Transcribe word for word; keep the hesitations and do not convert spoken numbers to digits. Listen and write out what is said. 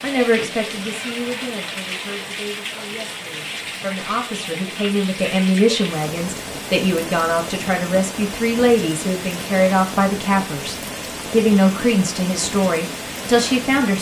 I never expected to see you again when we heard the day before yesterday from the officer who came in with the ammunition wagons that you had gone off to try to rescue three ladies who had been carried off by the Kaffirs, giving no credence to his story until she found herself